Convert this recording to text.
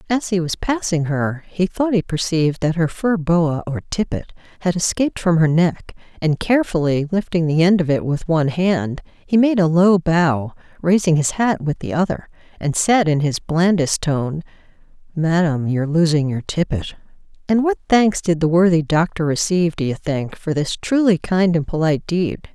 As he was passing her, he thought he perceived that her fur boa or tippet had escaped from her neck, and carefully lifting the end of it with one hand, he made a low bow, raising his hat with the other, and said in his blandest tone, "Madam, you're losing your tippet." And what thanks did the worthy doctor receive, do you think, for this truly kind and polite deed?